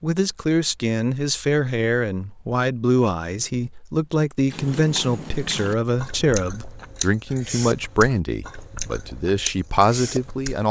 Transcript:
With his clear skin, his fair hair, and wide blue eyes, he looked like the conventional picture of a cherub. Drinking too much brandy, but to this she positively and